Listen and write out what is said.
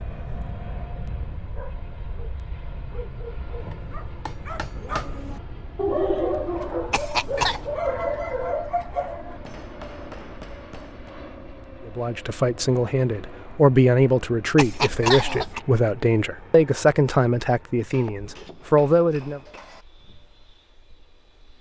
Obliged to fight single-handed, or be unable to retreat if they wished it, without danger. The plague a second time attacked the Athenians, for although it had never...